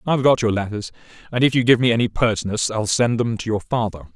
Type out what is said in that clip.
I've got your letters, and if you give me any pertness, I'll send them to your father.